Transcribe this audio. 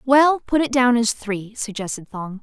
Well, put it down as 3, suggested Thong.